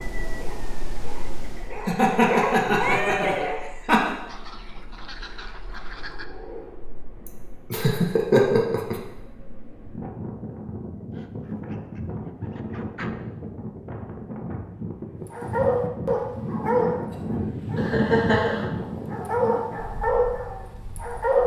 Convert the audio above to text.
(no speech)